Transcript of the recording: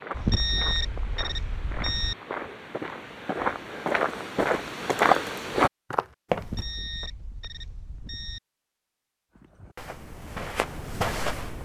(no speech)